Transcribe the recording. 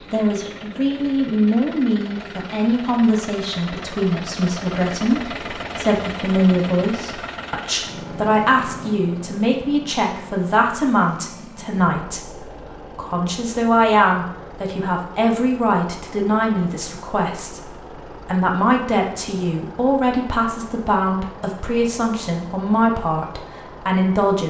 There was really no need for any conversation between us, Miss Le Breton, said the familiar voice. That I ask you to make me a cheque for that amount tonight. Conscious though I am that you have every right to deny me this request, and that my debt to you already passes the bound of pre-assumption on my part and indulgence